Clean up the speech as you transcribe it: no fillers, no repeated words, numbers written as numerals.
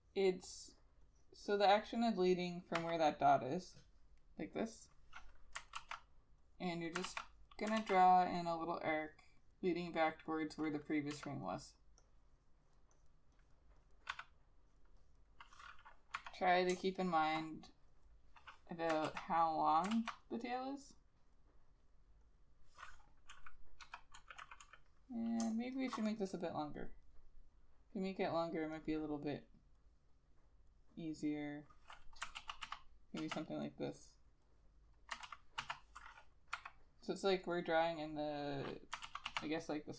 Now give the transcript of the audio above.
it's... So the action is leading from where that dot is, like this. And you're just gonna draw in a little arc leading back towards where the previous frame was. Try to keep in mind about how long the tail is. And maybe we should make this a bit longer. If we make it longer, it might be a little bit easier. Maybe something like this. So it's like we're drawing in the, I guess like the